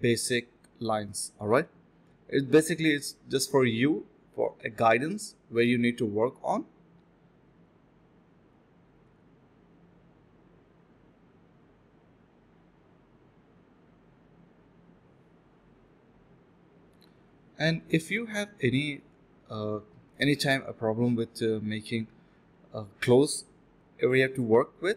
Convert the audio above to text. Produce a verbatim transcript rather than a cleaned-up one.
basic lines. All right, it basically it's just for you, for a guidance where you need to work on. And if you have any uh, anytime a problem with uh, making a close area to work with,